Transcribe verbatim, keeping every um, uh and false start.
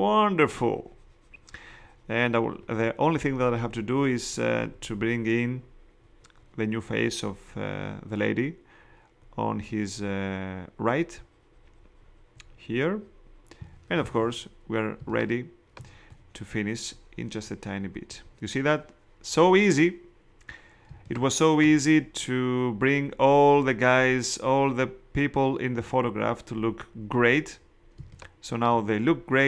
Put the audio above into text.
Wonderful. And I will, the only thing that I have to do is uh, to bring in the new face of uh, the lady on his uh, right here. And of course, we're ready to finish in just a tiny bit. You see that? So easy. It was so easy to bring all the guys, all the people in the photograph to look great. So now they look great.